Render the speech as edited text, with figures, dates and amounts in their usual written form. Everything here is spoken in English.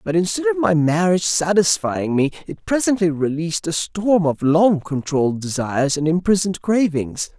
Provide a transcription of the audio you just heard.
But instead of my marriage satisfying me, it presently released a storm of long-controlled desires and imprisoned cravings.